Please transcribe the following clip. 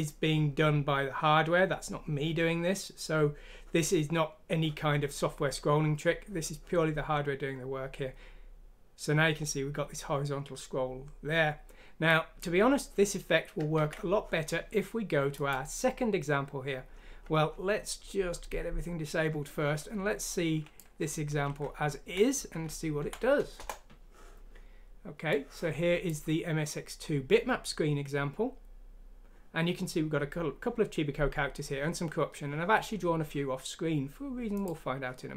is being done by the hardware. That's not me doing this. So this is not any kind of software scrolling trick. This is purely the hardware doing the work here. So now you can see we've got this horizontal scroll there. Now, to be honest, this effect will work a lot better if we go to our second example here. Well, let's just get everything disabled first, and let's see this example as is and see what it does. Okay, so here is the MSX2 bitmap screen example, and you can see we've got a couple of Chibico characters here and some corruption, and I've actually drawn a few off screen for a reason we'll find out in a